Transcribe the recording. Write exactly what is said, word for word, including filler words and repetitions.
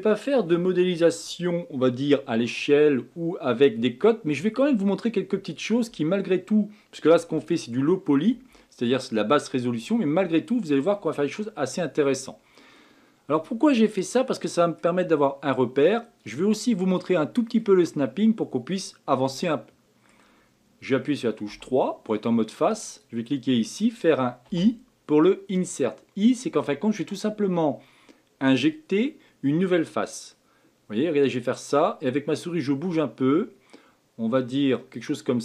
Pas faire de modélisation, on va dire, à l'échelle ou avec des cotes, mais je vais quand même vous montrer quelques petites choses qui, malgré tout, parce que là, ce qu'on fait, c'est du low poly, c'est-à-dire c'est de la basse résolution, mais malgré tout, vous allez voir qu'on va faire des choses assez intéressantes. Alors, pourquoi j'ai fait ça? Parce que ça va me permettre d'avoir un repère. Je vais aussi vous montrer un tout petit peu le snapping pour qu'on puisse avancer un peu. Je vais appuyer sur la touche trois pour être en mode face. Je vais cliquer ici, faire un I pour le insert. I, c'est qu'en fin de compte, je vais tout simplement injecter une nouvelle face. Vous voyez, regardez, je vais faire ça. Et avec ma souris, je bouge un peu. On va dire quelque chose comme